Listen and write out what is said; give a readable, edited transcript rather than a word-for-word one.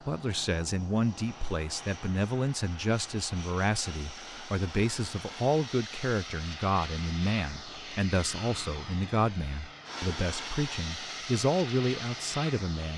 Butler says in one deep place that benevolence and justice and veracity are the basis of all good character in God and in man, and thus also in the God-man. The best preaching is all really outside of a man